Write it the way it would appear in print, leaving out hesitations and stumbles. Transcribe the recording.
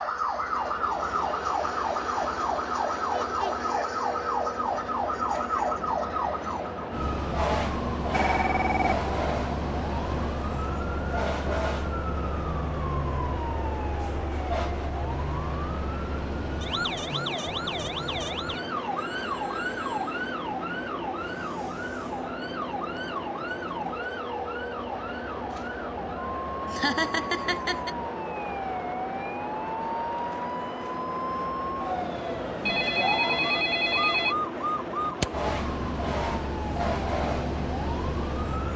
(no speech)